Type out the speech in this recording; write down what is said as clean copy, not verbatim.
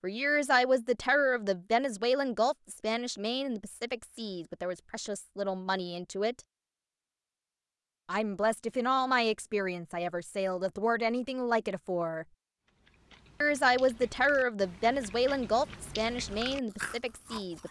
For years, I was the terror of the Venezuelan Gulf, the Spanish Main, and the Pacific Seas, but there was precious little money into it. I'm blessed if in all my experience I ever sailed athwart anything like it afore. For years, I was the terror of the Venezuelan Gulf, the Spanish Main, and the Pacific Seas,